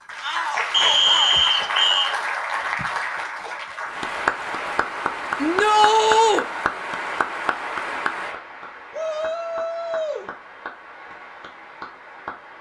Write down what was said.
No!